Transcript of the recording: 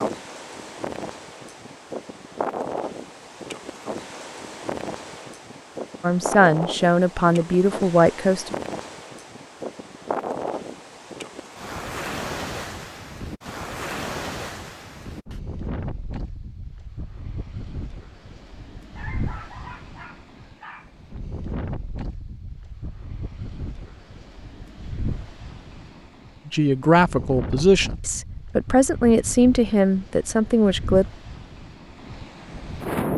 Warm sun shone upon the beautiful white coast. Geographical positions. But presently it seemed to him that something which glittered